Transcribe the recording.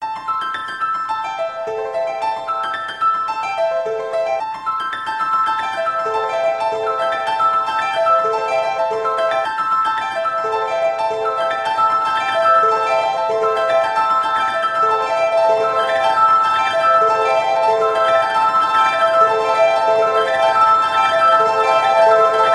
(no speech)